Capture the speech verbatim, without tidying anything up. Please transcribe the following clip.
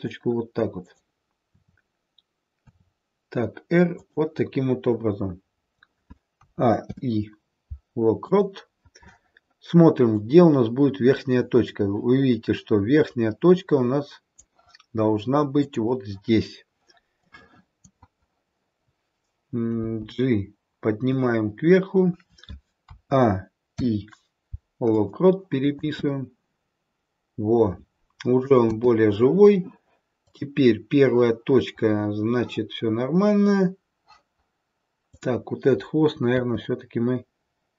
кисточку вот так вот. Так, R вот таким вот образом. А, и локрот. Смотрим, где у нас будет верхняя точка. Вы видите, что верхняя точка у нас должна быть вот здесь. G поднимаем кверху. А, и локрот переписываем. Во, уже он более живой. Теперь первая точка, значит, все нормально. Так, вот этот хвост, наверное, все-таки мы